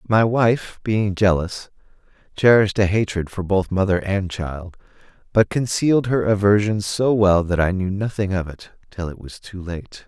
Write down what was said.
My wife, being jealous, cherished a hatred for both mother and child, but concealed her aversion so well that I knew nothing of it till it was too late.